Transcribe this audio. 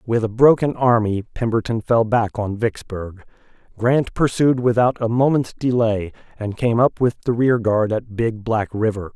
With a broken army, Pemberton fell back on Vicksburg. Grant pursued without a moment's delay and came up with the rear guard at Big Black River.